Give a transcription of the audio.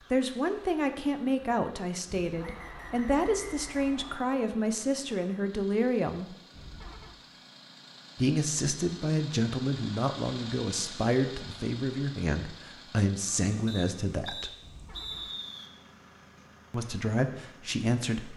"There's one thing I can't make out," I stated, "and that is the strange cry of my sister in her delirium." Being assisted by a gentleman who not long ago aspired to the favor of your hand, I am sanguine as to that. Was to drive, she answered